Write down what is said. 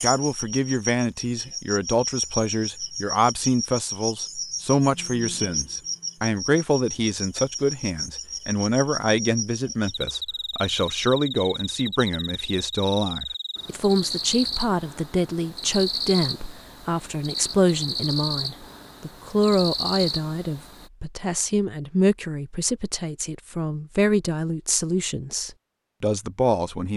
God will forgive your vanities, your adulterous pleasures, your obscene festivals, so much for your sins. I am grateful that he is in such good hands, and whenever I again visit Memphis, I shall surely go and see Brigham if he is still alive. It forms the chief part of the deadly choke damp after an explosion in a mine. The chloroiodide of potassium and mercury precipitates it from very dilute solutions. Does the balls when he